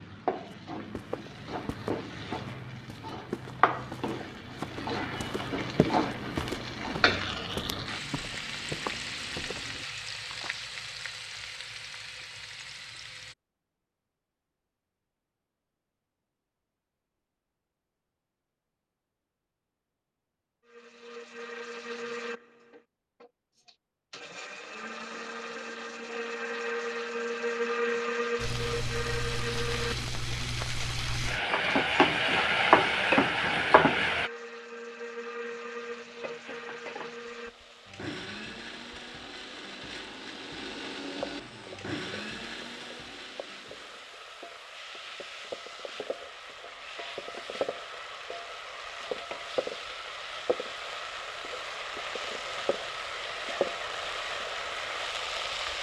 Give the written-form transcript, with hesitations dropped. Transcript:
(no speech)